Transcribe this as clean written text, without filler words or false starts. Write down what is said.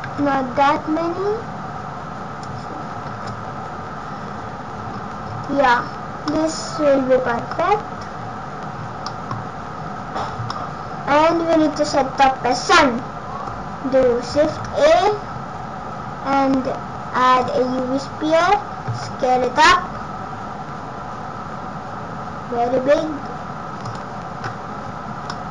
Not that many. Yeah, this will be perfect. And we need to set up a sun. Do Shift A and add a UV sphere. Scale it up. Very big.